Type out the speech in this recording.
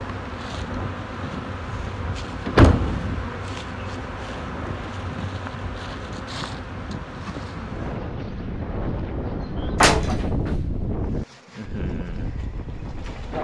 (no speech)